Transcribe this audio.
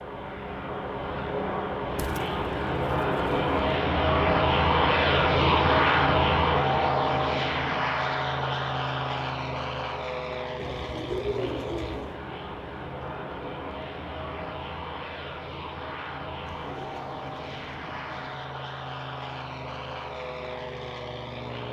(no speech)